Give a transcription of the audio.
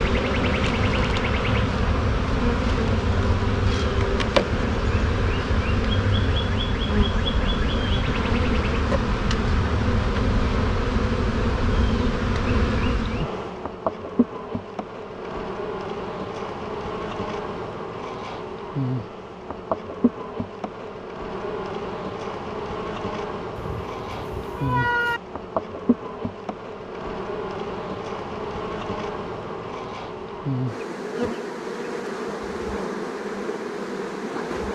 (no speech)